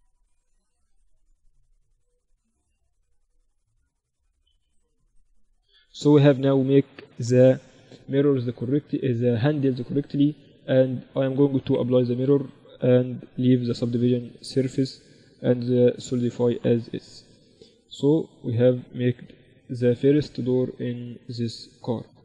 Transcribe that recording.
So we have now make the mirrors the handles correctly, and I am going to apply the mirror and leave the subdivision surface and solidify as is. So we have made the first door in this car.